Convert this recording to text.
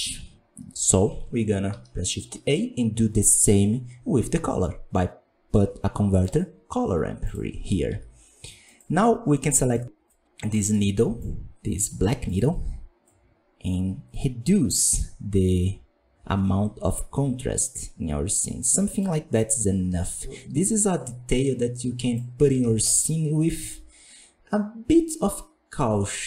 So we're gonna press Shift A and do the same with the color by put a converter color ramp here. Now we can select this needle, this black needle, and reduce the amount of contrast in our scene. Something like that is enough. This is a detail that you can put in your scene with a bit of caution.